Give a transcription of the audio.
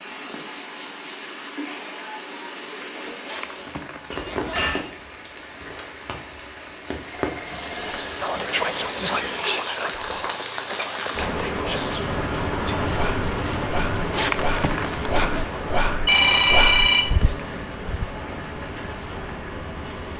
(no speech)